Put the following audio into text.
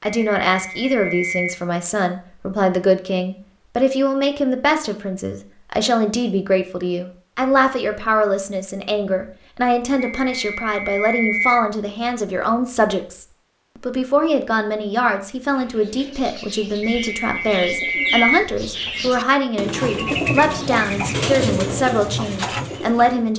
"I do not ask either of these things for my son," replied the good king, "but if you will make him the best of princes, I shall indeed be grateful to you. I laugh at your powerlessness and anger, and I intend to punish your pride by letting you fall into the hands of your own subjects." But before he had gone many yards, he fell into a deep pit which had been made to trap bears, and the hunters, who were hiding in a tree, leapt down and secured him with several chains, and led him into